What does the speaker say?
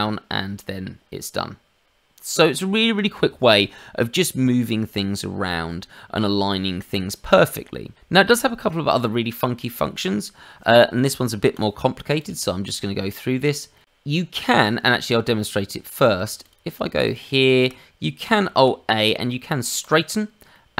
and then it's done. So it's a really, really quick way of just moving things around and aligning things perfectly. Now, it does have a couple of other really funky functions, and this one's a bit more complicated, so I'm just going to go through this. You can, and actually I'll demonstrate it first, if I go here, you can Alt-A and you can straighten,